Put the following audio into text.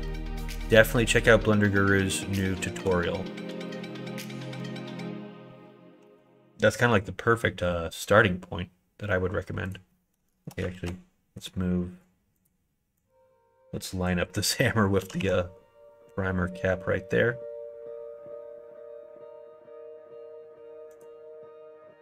Definitely check out Blender Guru's new tutorial. That's kind of like the perfect starting point that I would recommend. Okay, actually, let's move. Let's line up this hammer with the primer cap right there.